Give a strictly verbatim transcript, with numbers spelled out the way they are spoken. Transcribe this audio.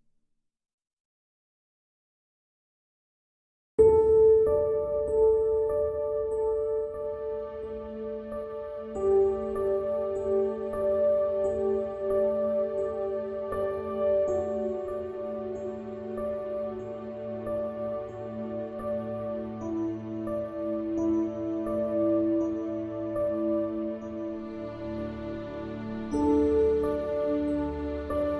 (no speech)